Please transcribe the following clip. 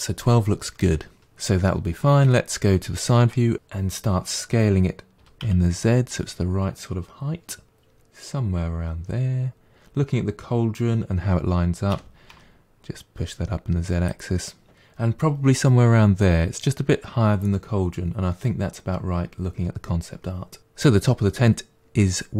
So 12 looks good. So that will be fine. Let's go to the side view and start scaling it in the Z so it's the right sort of height. Somewhere around there. Looking at the cauldron and how it lines up. Just push that up in the Z axis. And probably somewhere around there. It's just a bit higher than the cauldron, and I think that's about right looking at the concept art. So the top of the tent is